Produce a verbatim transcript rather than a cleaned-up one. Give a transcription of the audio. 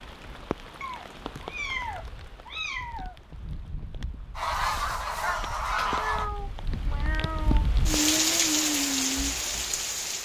(no speech)